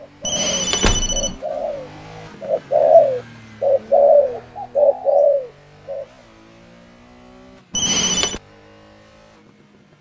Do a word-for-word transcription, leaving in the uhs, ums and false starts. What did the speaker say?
(no speech)